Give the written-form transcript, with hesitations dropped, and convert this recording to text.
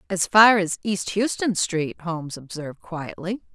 As far as East Houston Street, Holmes observed quietly,